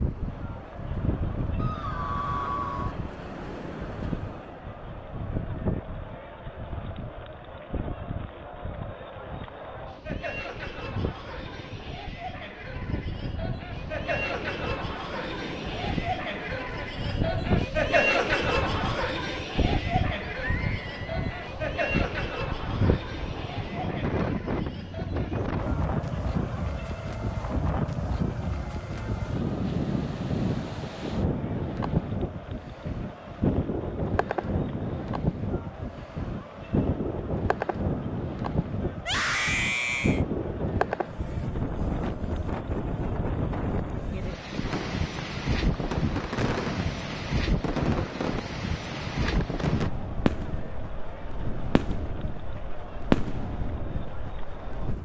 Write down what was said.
(no speech)